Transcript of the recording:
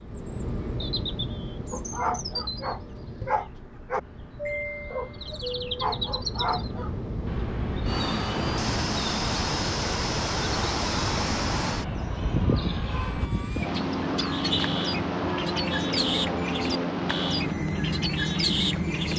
(no speech)